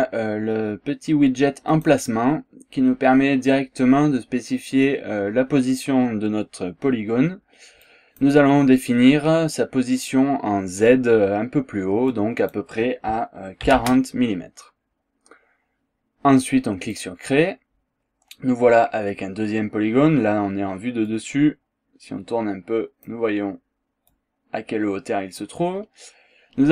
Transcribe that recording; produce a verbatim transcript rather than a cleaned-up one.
euh, le petit widget emplacement qui nous permet directement de spécifier euh, la position de notre polygone. Nous allons définir sa position en Z un peu plus haut, donc à peu près à quarante millimètres. Ensuite, on clique sur Créer. Nous voilà avec un deuxième polygone. Là, on est en vue de dessus. Si on tourne un peu, nous voyons à quelle hauteur il se trouve.